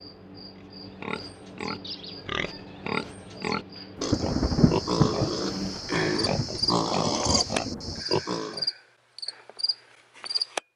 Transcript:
(no speech)